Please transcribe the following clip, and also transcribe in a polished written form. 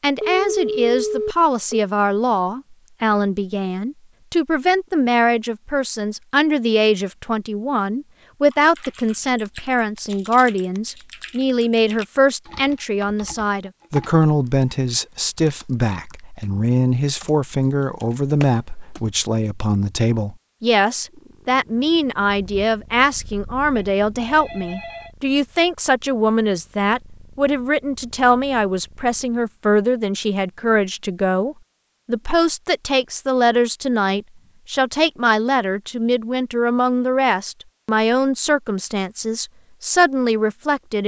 "And as it is the policy of our law," Allan began, "to prevent the marriage of persons under the age of 21 without the consent of parents and guardians," Neelie made her first entry on the side of. The Colonel bent his stiff back and ran his forefinger over the map which lay upon the table. "Yes, that mean idea of asking Armadale to help me. Do you think such a woman as that would have written to tell me I was pressing her further than she had courage to go? The post that takes the letters tonight shall take my letter to Midwinter among the rest. My own circumstances, suddenly reflected